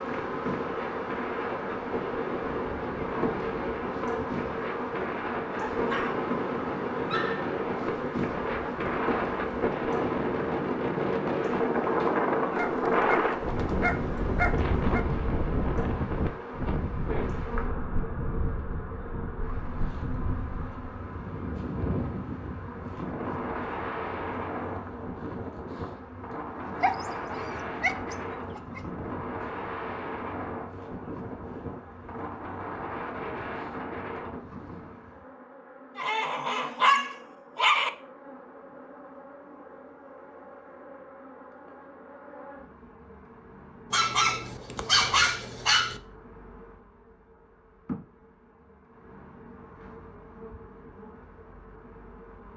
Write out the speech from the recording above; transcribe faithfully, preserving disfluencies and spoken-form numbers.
(no speech)